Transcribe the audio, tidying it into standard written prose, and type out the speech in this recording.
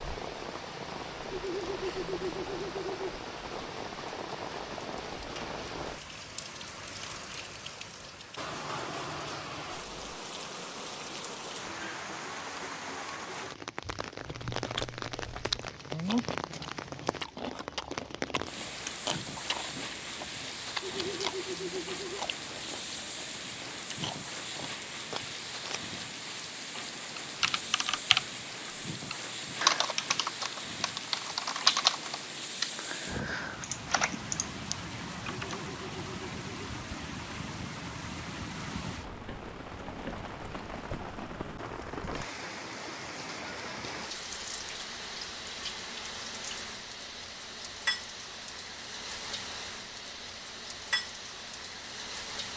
(no speech)